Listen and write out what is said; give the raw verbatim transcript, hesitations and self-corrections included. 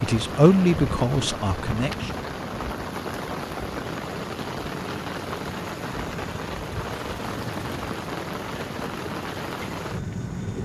It is only because our connection